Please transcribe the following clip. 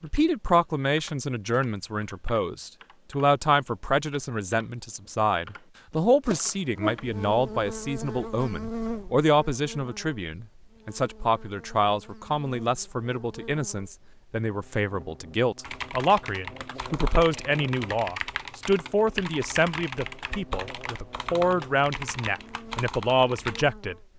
Repeated proclamations and adjournments were interposed, to allow time for prejudice and resentment to subside. The whole proceeding might be annulled by a seasonable omen, or the opposition of a tribune, and such popular trials were commonly less formidable to innocence than they were favorable to guilt. A Locrian, who proposed any new law, stood forth in the assembly of the people with a cord round his neck, and if the law was rejected,